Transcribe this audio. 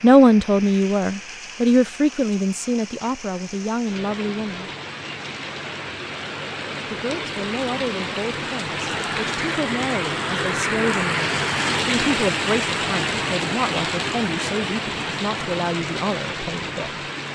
No one told me you were, but you have frequently been seen at the opera with a young and lovely woman. The grapes were no other than gold coins, which tinkled merrily as they swayed in the wind. These people of great refinement, they did not want to offend you so deeply as not to allow you the honor of paying the bill.